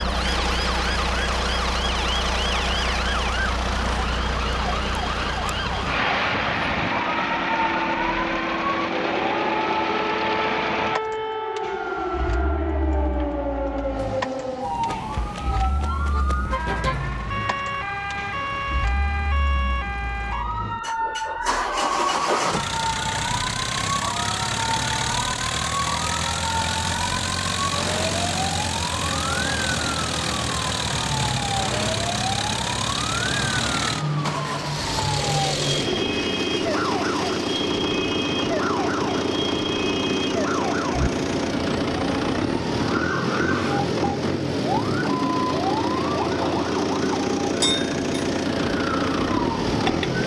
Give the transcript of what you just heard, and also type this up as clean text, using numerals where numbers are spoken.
(no speech)